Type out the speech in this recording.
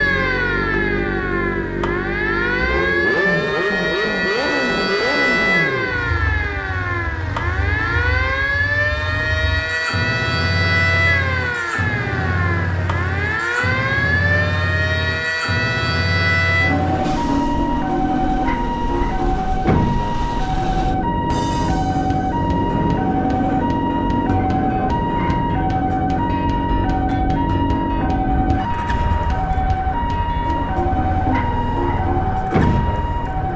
(no speech)